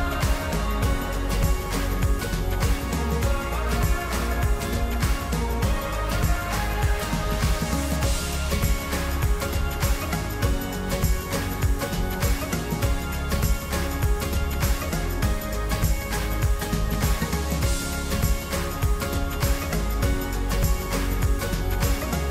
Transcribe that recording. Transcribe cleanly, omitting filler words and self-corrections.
(no speech)